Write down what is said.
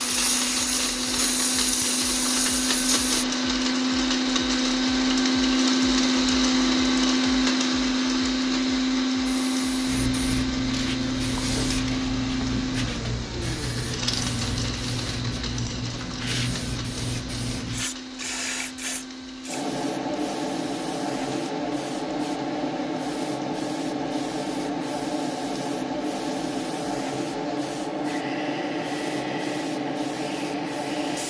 (no speech)